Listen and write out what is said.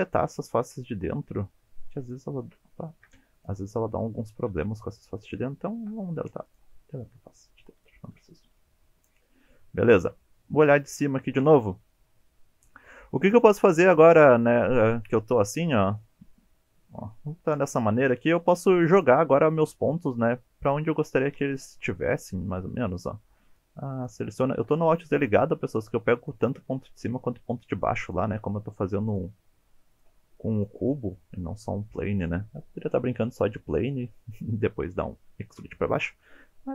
coletar essas faces de dentro, que às vezes ela dá alguns problemas com essas faces de dentro, então vamos deletar a face de dentro, não preciso. Beleza, vou olhar de cima aqui de novo. O que eu posso fazer agora, né, que eu tô assim, ó, tá dessa maneira aqui, eu posso jogar agora meus pontos, né, para onde eu gostaria que eles estivessem, mais ou menos, ó. Seleciona, eu tô no Alt ligado, pessoas, que eu pego tanto ponto de cima quanto ponto de baixo lá, né, como eu tô fazendo com o cubo e não só um plane, né. Eu poderia estar brincando só de plane e depois dar um extrude para baixo.